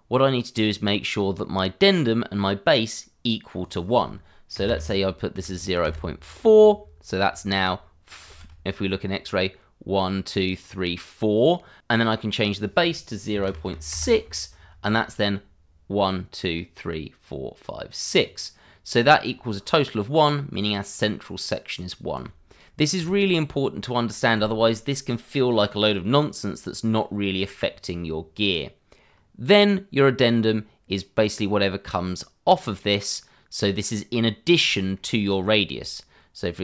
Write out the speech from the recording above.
what I need to do is make sure that my addendum and my base equal to 1. So let's say I put this as 0.4, so that's now, if we look in X-ray, 1, 2, 3, 4, and then I can change the base to 0.6, and that's then 1, 2, 3, 4, 5, 6. So that equals a total of 1, meaning our central section is 1. This is really important to understand, otherwise this can feel like a load of nonsense that's not really affecting your gear. Then your addendum is basically whatever comes off of this, so this is in addition to your radius. So for